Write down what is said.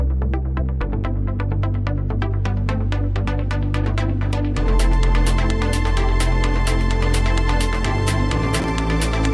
(no speech)